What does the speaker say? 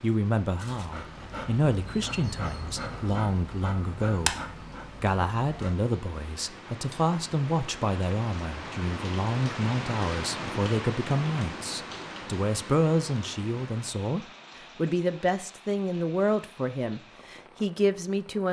You remember how, in early Christian times, long, long ago, Galahad and other boys had to fast and watch by their armour during the long night hours before they could become knights. To wear spurs and shield and sword would be the best thing in the world for him. He gives me to